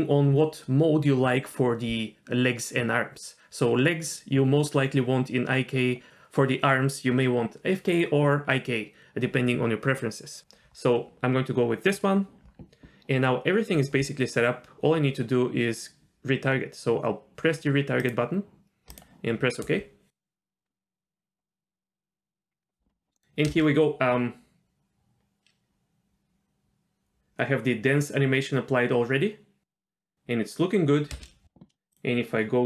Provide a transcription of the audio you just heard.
on what mode you like for the legs and arms. So legs you most likely want in IK, for the arms you may want FK or IK, depending on your preferences. So I'm going to go with this one. And now everything is basically set up. All I need to do is retarget. So I'll press the retarget button and press OK. And here we go. I have the dense animation applied already, and it's looking good. And if I go